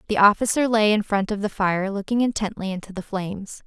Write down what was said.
The officer lay in front of the fire, looking intently into the flames.